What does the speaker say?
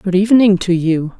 Good evening to you.